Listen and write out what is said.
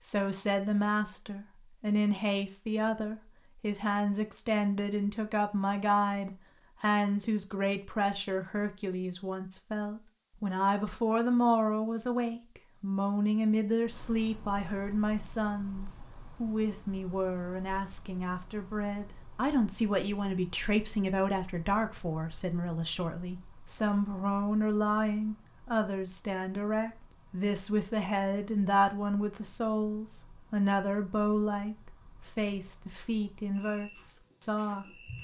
So said the master, and in haste the other His hands extended and took up my guide, Hands whose great pressure Hercules once felt. When I before the morrow was awake, Moaning amid their sleep I heard my sons, Who with me were, and asking after bread. "I don't see what you want to be traipsing about after dark for," said Marilla shortly. Some prone or lying, others stand erect, This with the head and that one with the soles, Another bow like, face to feet inverts. Saw